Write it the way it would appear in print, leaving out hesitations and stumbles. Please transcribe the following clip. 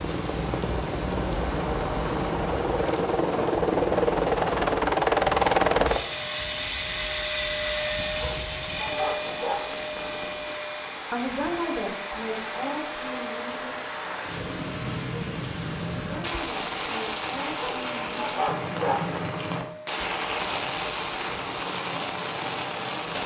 And the grandmother made all her